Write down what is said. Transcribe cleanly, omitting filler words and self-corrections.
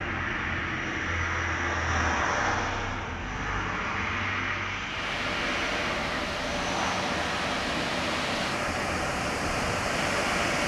(no speech)